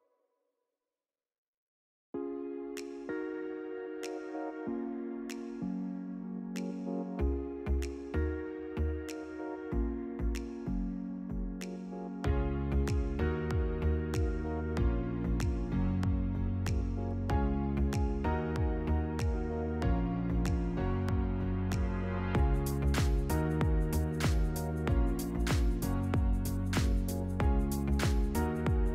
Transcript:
(no speech)